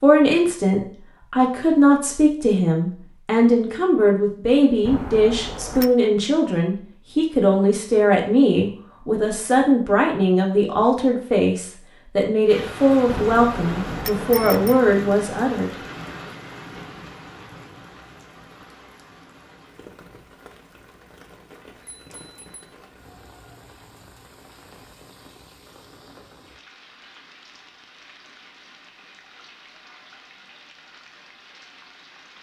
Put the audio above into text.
For an instant, I could not speak to him, and encumbered with baby, dish, spoon, and children, he could only stare at me with a sudden brightening of the altered face that made it full of welcome before a word was uttered.